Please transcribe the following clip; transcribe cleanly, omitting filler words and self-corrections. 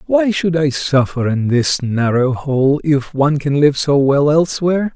Why should I suffer in this narrow hole if one can live so well elsewhere?